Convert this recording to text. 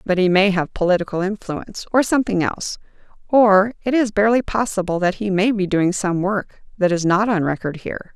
but he may have political influence or something else. Or it is barely possible that he may be doing some work that is not on record here.